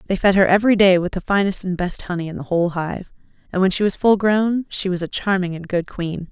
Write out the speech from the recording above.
They fed her every day with the finest and best honey in the whole hive, and when she was full grown, she was a charming and good queen.